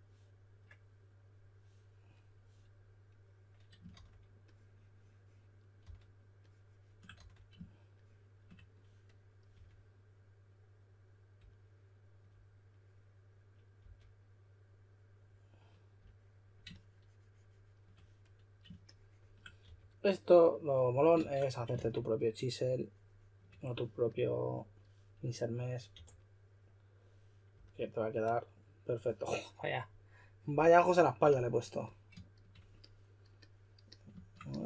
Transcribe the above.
Esto, lo molón es hacerte tu propio chisel o tu propio insert mesh, que te va a quedar perfecto. Vaya ojos a la espalda le he puesto.